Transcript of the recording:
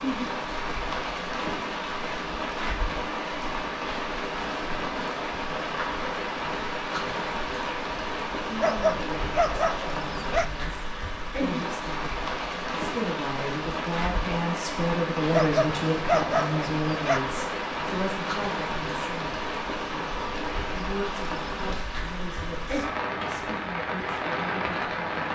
Yeah, such awesomeness. Interesting. Let's go to water because bald hands spread over the letters which he had cut in those rollerblades, so as to hide them from the sun. The words of the first boy's lips, speaking of which were never to be forgotten.